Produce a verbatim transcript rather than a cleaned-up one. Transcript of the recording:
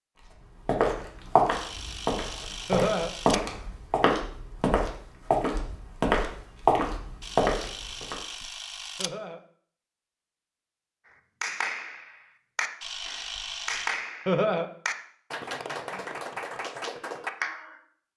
Ha ha ha.